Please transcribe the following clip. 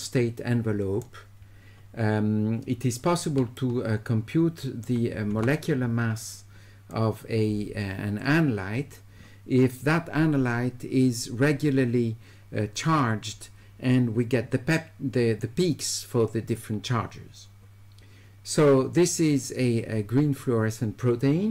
state envelope, it is possible to compute the molecular mass of an analyte if that analyte is regularly charged, and we get the peaks for the different charges. So this is a green fluorescent protein.